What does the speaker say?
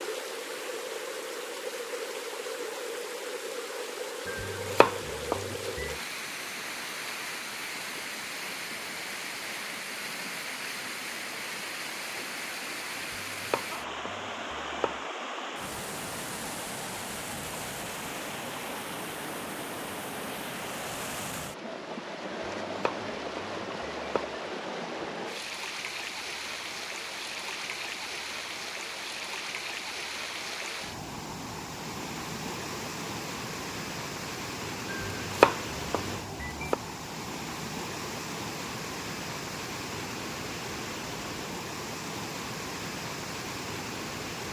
(no speech)